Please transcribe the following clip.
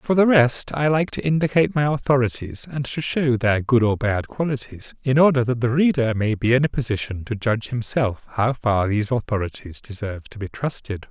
For the rest, I like to indicate my authorities and to show their good or bad qualities, in order that the reader may be in a position to judge himself how far these authorities deserve to be trusted.